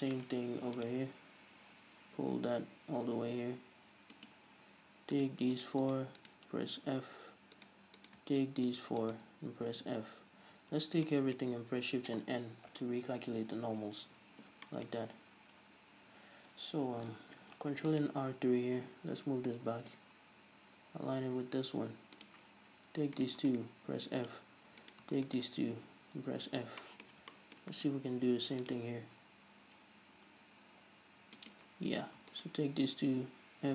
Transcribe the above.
Same thing over here. Pull that all the way here. Take these 4, press F. Take these 4 and press F. Let's take everything and press Shift and N to recalculate the normals, like that. So controlling R3 here. Let's move this back. Align it with this one. Take these 2, press F. Take these 2 and press F. Let's see if we can do the same thing here. Yeah, so take these 2,